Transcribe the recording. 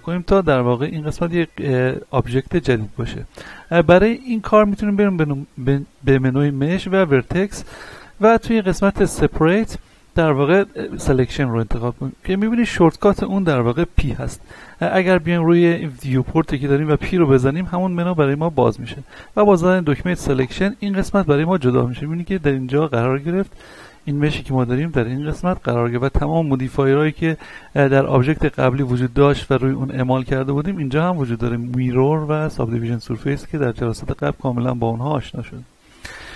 کنیم تا در واقع این قسمت یک آبجکت جدید باشه. برای این کار میتونیم بریم به منوی مش و ورتکس و توی قسمت سپریت در واقع سلکشن رو انتخاب کنیم که میبینید شورتکات اون در واقع پی هست. اگر بیایم روی ویو پورتی که داریم و پی رو بزنیم همون منو برای ما باز میشه و با زدن دکمه سلکشن این قسمت برای ما جدا میشه. میبینید که در اینجا قرار گرفت، این مشی که ما داریم در این قسمت قرار گرفت و تمام مودیفایرهایی که در آبجکت قبلی وجود داشت و روی اون اعمال کرده بودیم اینجا هم وجود داره، میرور و ساب دیویژن سورفیس که در جلسات قبل کاملا با اونها آشنا شد.